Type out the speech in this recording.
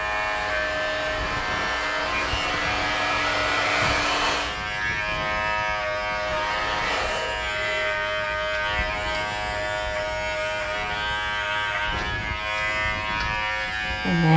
Amen